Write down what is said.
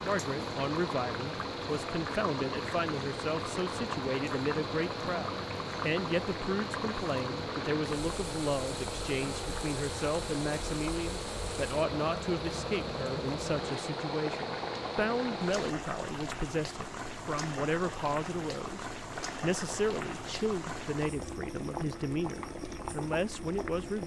Margaret, on reviving, was confounded at finding herself so situated amid a great crowd, and yet the prudes complained that there was a look of love exchanged between herself and Maximilian that ought not to have escaped her in such a situation. Profound melancholy which possessed him, from whatever cause it arose, necessarily chilled the native freedom of his demeanor, unless when it was revealed